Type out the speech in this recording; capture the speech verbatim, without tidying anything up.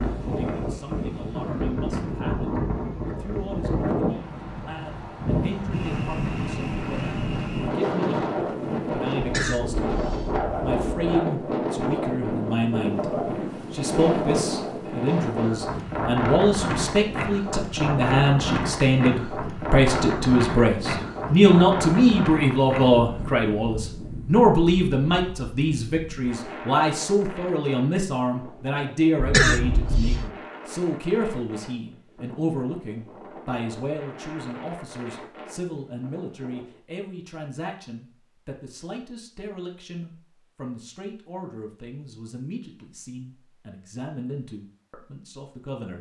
thinking that something alarming must have happened, he threw on his coat. Lad, I hate to be a part of this anymore. Give me up. I am exhausted. My frame is weaker than my mind. She spoke this at intervals, and Wallace, respectfully touching the hand she extended, pressed it to his breast. "Kneel not to me, brave Lochnaw," cried Wallace, "nor believe the might of these victories lies so thoroughly on this arm that I dare outrage its maker." So careful was he in overlooking, by his well-chosen officers, civil and military, every transaction, that the slightest dereliction from the straight order of things was immediately seen and examined into the apartments of the governor.